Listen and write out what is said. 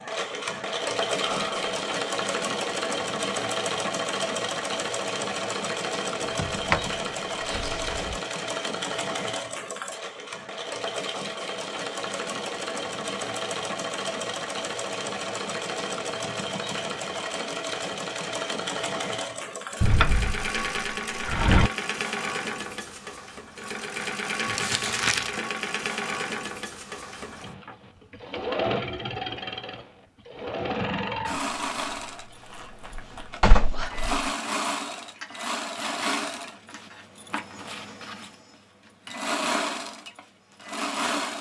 (no speech)